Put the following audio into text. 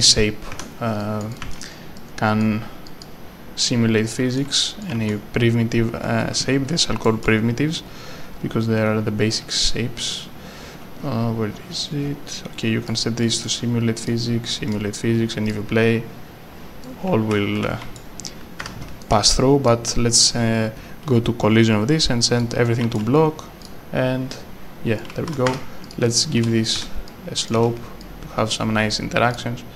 shape can simulate physics. Any primitive shape, these are called primitives because they are the basic shapes. Where is it? Okay, you can set this to simulate physics, and if you play, all will pass through. But let's go to collision of this and send everything to block, and yeah, there we go. Let's give this a slope to have some nice interactions.